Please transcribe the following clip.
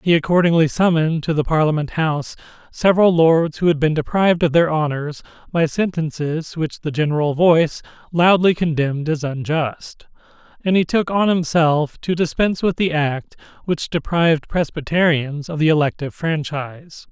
He accordingly summoned to the Parliament House several lords who had been deprived of their honors by sentences which the general voice loudly condemned as unjust. And he took on himself to dispense with the act which deprived Presbyterians of the elective franchise.